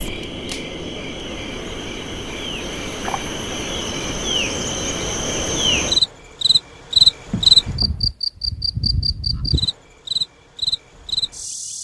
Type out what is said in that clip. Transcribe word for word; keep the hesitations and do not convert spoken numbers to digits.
(no speech)